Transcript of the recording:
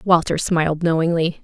Walter smiled knowingly.